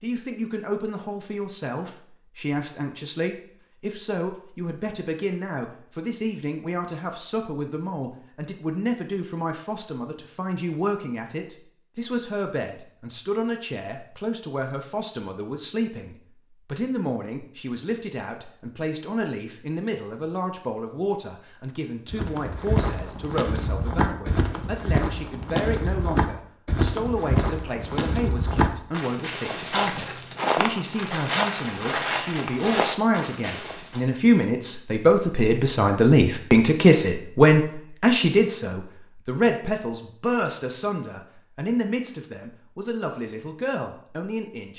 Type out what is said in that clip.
"Do you think you can open the hole for yourself?" she asked anxiously. "If so, you had better begin now, for this evening we are to have supper with the mole, and it would never do for my foster mother to find you working at it." This was her bed, and stood on a chair close to where her foster mother was sleeping. But in the morning she was lifted out and placed on a leaf in the middle of a large bowl of water, and given 2 white horsehairs to row herself about with. At length she could bear it no longer, and stole away to the place where the hay was kept, and wove a thick carpet. When she sees how handsome he is, she will be all smiles again. And in a few minutes they both appeared beside the leaf, to kiss it, when, as she did so, the red petals burst asunder, and in the midst of them was a lovely little girl, only 1 inch